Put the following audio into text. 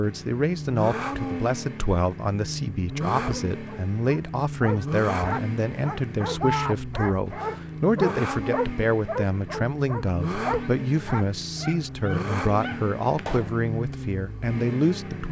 They raised an altar to the Blessed 12 on the sea beach opposite, and laid offerings thereon, and then entered their swift ship to row. Nor did they forget to bear with them a trembling dove, but Euphemus seized her and brought her all quivering with fear, and they loosed the